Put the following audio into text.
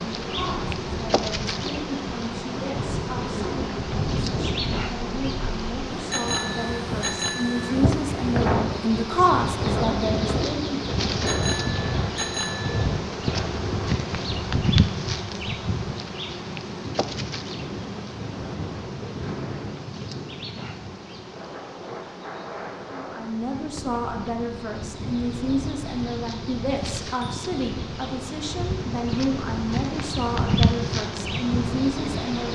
And the cause is that there is I never saw a better verse, and diseases and the like to this, our city, a physician than whom I never saw a better verse, and diseases and the